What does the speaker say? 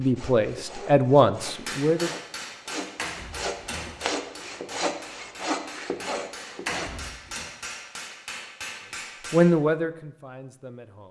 be placed at once. Where the when the weather confines them at home.